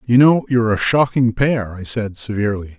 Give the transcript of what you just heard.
"You know, you're a shocking pair," I said severely.